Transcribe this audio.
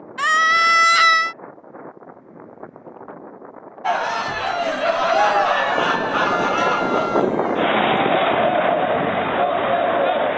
(no speech)